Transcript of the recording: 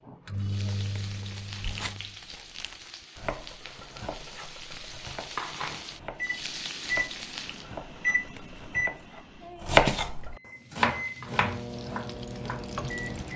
(no speech)